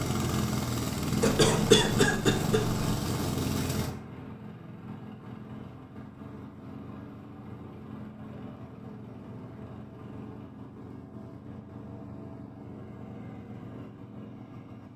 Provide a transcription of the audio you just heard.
(no speech)